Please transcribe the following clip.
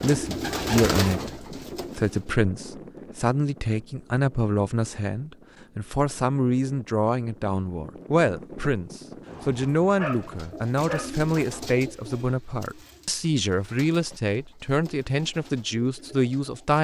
Listen, dear Annette, said the prince, suddenly taking Anna Pavlovna's hand and for some reason drawing it downward. Well, prince, so Genoa and Lucca are now just family estates of the Bonaparte. The seizure of real estate turned the attention of the Jews to the use of diamonds.